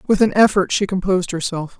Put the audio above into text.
With an effort, she composed herself.